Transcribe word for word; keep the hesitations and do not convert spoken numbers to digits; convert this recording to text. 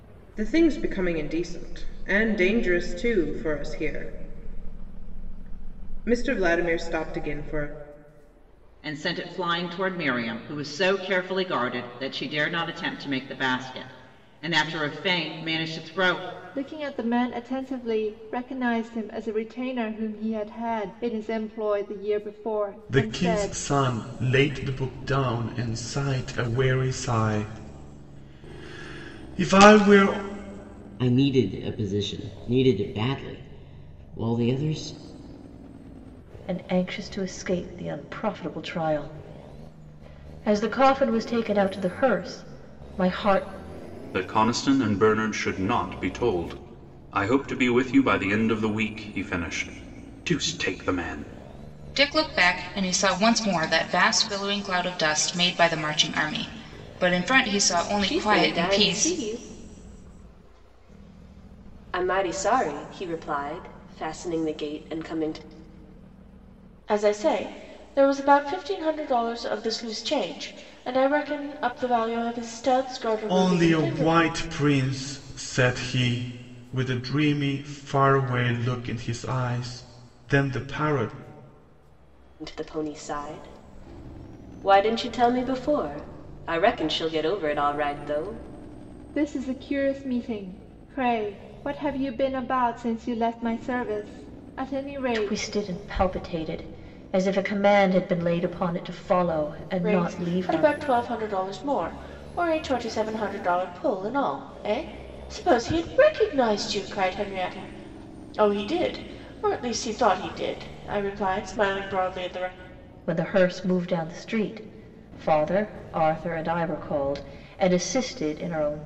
The thing's becoming indecent, and dangerous too, for us here. Mister Vladimir stopped again for and sent it flying toward Miriam, who was so carefully guarded that she dared not attempt to make the basket, and after a feint managed to throw. Looking at the man attentively, recognized him as a retainer whom he had had in his employ the year before. The king's said, son laid the book down and sighed a weary sigh. If I were... I needed a position, needed it badly, while the others... and anxious to escape the unprofitable trial. As the coffin was taken out to the hearse, my heart... That Coniston and Bernard should not be told. I hope to be with you by the end of the week, he finished. Deuce take the man. Dick looked back, and he saw once more that vast billowing cloud of dust made by the marching army. But in front he saw only She's quiet and peace. I'm mighty sorry, he replied, fastening the gate and coming to... As I say, there was about fifteen hundred dollars of this loose change, and I reckon up the value of his studs, garter... Only a white prince, said he, with a dreamy, faraway look in his eyes. Then the parrot... to the pony's side. Why didn't you tell me before? I reckon she'll get over it all right, though. This is a curious meeting. Pray, what have you been about since you left my service? At any rate... Twisted and palpitated, as if a command had been laid upon it to follow and Rates not leave her. At about twelve hundred dollars more, or a twenty-seven hundred dollar pull in all, eh? Suppose he had recognized you, cried Henrietta. Oh, he did, or at least he thought he did, I replied, smiling broadly at the rest. When the hearse moved down the street, Father, Arthur, and I were called, and assisted in our own